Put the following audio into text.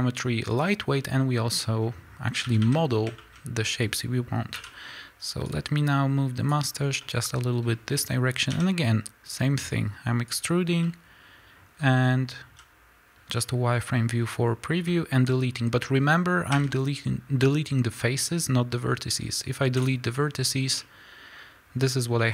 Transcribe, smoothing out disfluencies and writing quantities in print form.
geometry lightweight, and we also actually model the shapes we want. So let me now move the mustache just a little bit this direction, and again, same thing. I'm extruding and just a wireframe view for preview and deleting. But remember, I'm deleting the faces, not the vertices. If I delete the vertices, this is what I